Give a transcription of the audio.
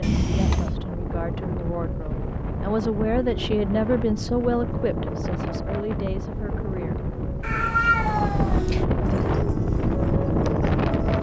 confident as the utmost in regard to her wardrobe, and was aware that she had never been so well equipped since those early days of her career.